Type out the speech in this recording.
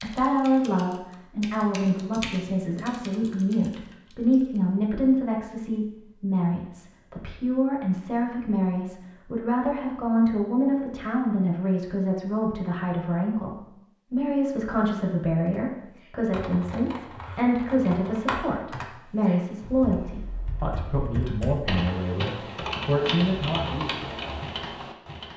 At that hour of love, an hour when voluptuousness is absolutely mute, beneath the omnipotence of ecstasy, Marius, the pure and seraphic Marius, would rather have gone to a woman of the town than have raised Cosette's robe to the height of her ankle. Marius was conscious of a barrier, Cosette's innocence, and Cosette of a support, Marius' loyalty. Ought to put me more pain away with, for it seemed a thought easy.